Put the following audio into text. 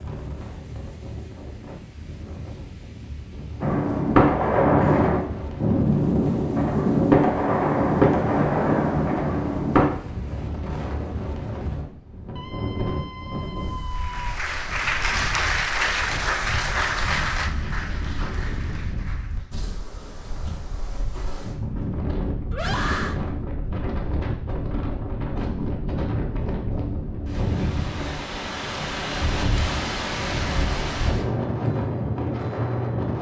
(no speech)